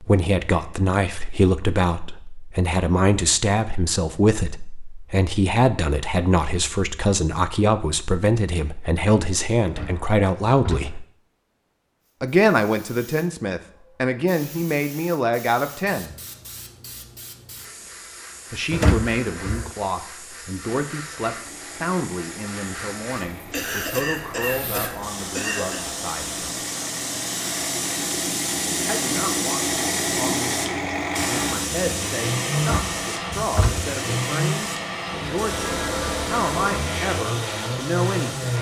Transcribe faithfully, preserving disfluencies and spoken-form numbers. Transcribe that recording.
When he had got the knife, he looked about, and had a mind to stab himself with it. And he had done it had not his first cousin Achiabus prevented him, and held his hand, and cried out loudly. Again I went to the tinsmith, and again he made me a leg out of tin. The sheets were made of blue cloth, and Dorothy slept soundly in them till morning, with Toto curled up on the blue rug beside him. I do not want to on my head say stuff with straw instead of with brains. Dorothy, how am I ever to know anything?